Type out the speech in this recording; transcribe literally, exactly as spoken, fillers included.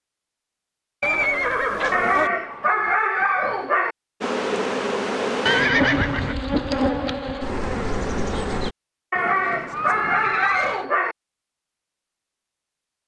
(no speech)